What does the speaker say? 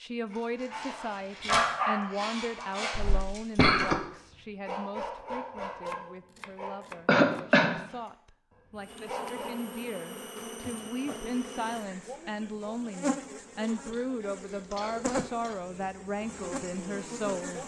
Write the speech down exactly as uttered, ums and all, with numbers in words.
She avoided society and wandered out alone in the walks she had most frequented with her lover. She sought, like the stricken deer, to weep in silence and loneliness, and brood over the barbed sorrow that rankled in her soul.